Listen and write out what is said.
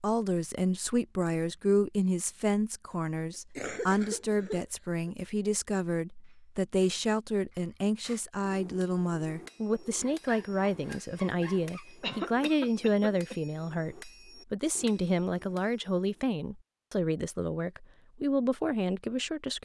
Alders and sweetbriars grew in his fence corners, undisturbed that spring if he discovered that they sheltered an anxious-eyed little mother. With the snake-like writhings of an idea, he glided into another female heart. But this seemed to him like a large holy fane. As I read this little work, we will beforehand give a short description